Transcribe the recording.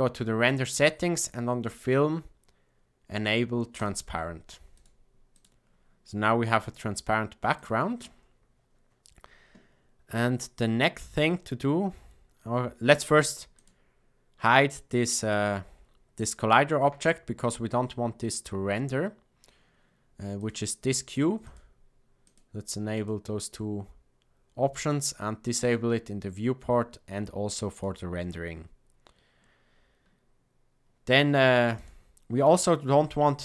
Go to the render settings and under film, enable transparent. So now we have a transparent background. And the next thing to do, let's first hide this this collider object because we don't want this to render, which is this cube. Let's enable those two options and disable it in the viewport and also for the rendering. Then we also don't want